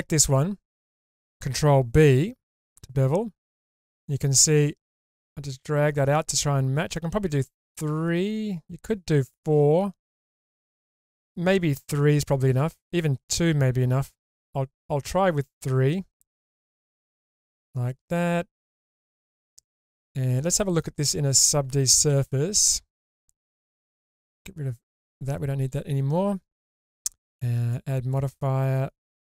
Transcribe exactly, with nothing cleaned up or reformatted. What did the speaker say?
this one, Control B to bevel. You can see I just drag that out to try and match. I can probably do three. You could do four. Maybe three is probably enough. Even two may be enough. I'll, I'll try with three. Like that. And let's have a look at this in a sub D surface. Get rid of that. We don't need that anymore. Uh, add modifier.